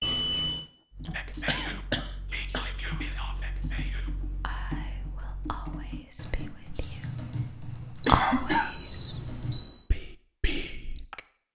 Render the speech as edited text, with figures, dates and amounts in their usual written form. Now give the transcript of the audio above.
I will always be with you. Always.